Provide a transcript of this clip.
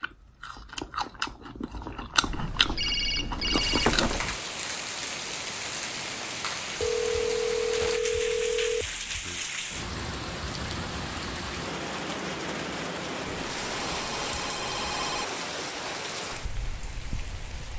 (no speech)